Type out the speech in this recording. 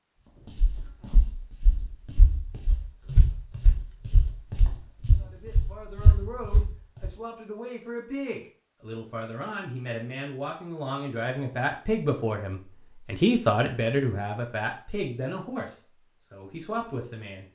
Got a bit farther on the road, I swapped it away for a pig. A little farther on, he met a man walking along and driving a fat pig before him, and he thought it better to have a fat pig than a horse, so he swapped with the man.